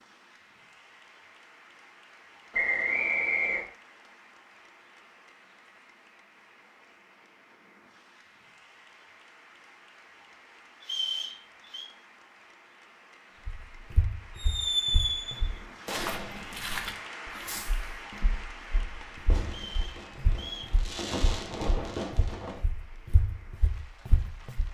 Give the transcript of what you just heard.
(no speech)